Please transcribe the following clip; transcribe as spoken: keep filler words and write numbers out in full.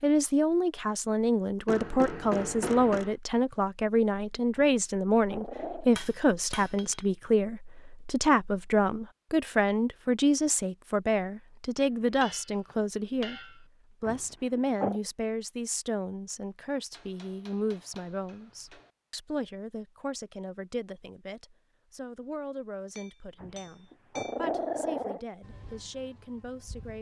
It is the only castle in England where the portcullis is lowered at ten o'clock every night and raised in the morning, if the coast happens to be clear, to tap of drum. Good friend, for Jesus' sake forbear, to dig the dust and close it here. Blessed be the man who spares these stones, and cursed be he who moves my bones. Exploiter, the Corsican, overdid the thing a bit, so the world arose and put him down. But, safely dead, his shade can boast a grave